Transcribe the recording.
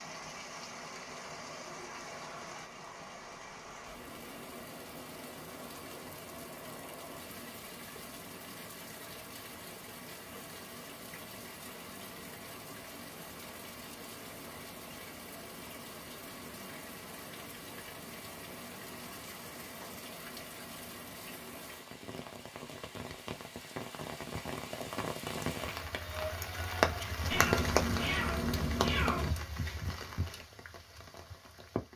(no speech)